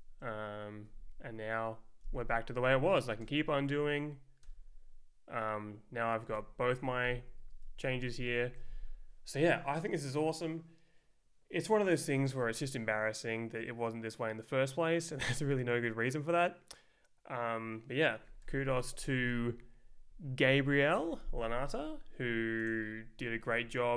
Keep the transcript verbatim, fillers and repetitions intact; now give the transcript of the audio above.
Um, and now we're back to the way it was. I can keep undoing. Um, now I've got both my changes here. So yeah, I think this is awesome. It's one of those things where it's just embarrassing that it wasn't this way in the first place, and there's really no good reason for that. Um, but yeah, kudos to Gabriel Lanata, who did a great job